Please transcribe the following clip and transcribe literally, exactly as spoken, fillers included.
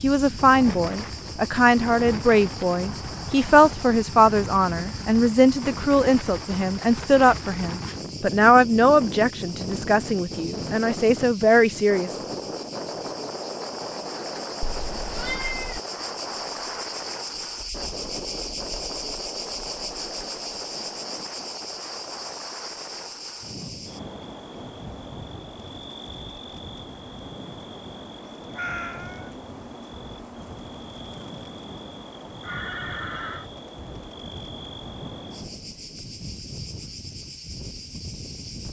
He was a fine boy, a kind hearted, brave boy. He felt for his father's honour, and resented the cruel insult to him, and stood up for him. "But now I've no objection to discussing with you, and I say so very seriously."